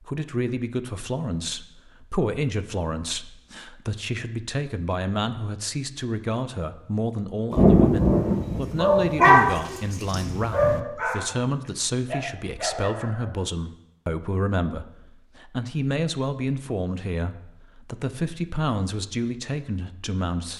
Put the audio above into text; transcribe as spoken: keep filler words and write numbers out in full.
Could it really be good for Florence? Poor injured Florence! That she should be taken by a man who had ceased to regard her more than all other women. But now Lady Ongar, in blind wrath, determined that Sophie should be expelled from her bosom. Hope will remember, and he may as well be informed here, that the fifty pounds was duly taken to Mount